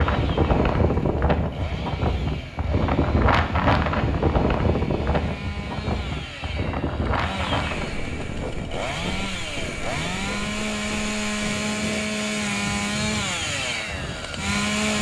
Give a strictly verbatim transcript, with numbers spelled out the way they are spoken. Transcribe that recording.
(no speech)